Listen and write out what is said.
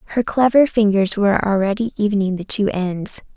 Her clever fingers were already evening the two ends.